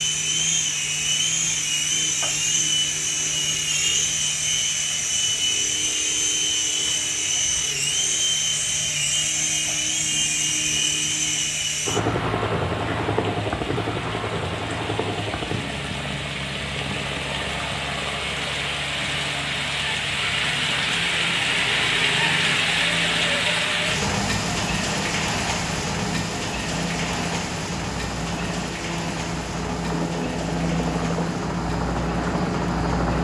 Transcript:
(no speech)